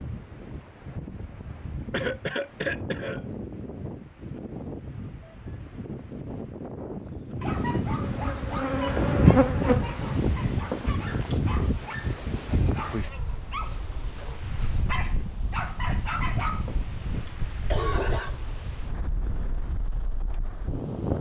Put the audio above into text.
Uy,